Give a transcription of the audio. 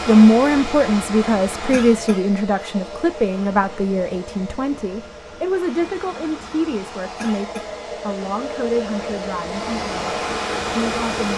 the more importance because, previous to the introduction of clipping about the year 1820, it was a difficult and tedious work to make a long-coated hunter dry and it often